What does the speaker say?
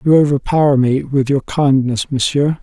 You overpower me with your kindness, monsieur.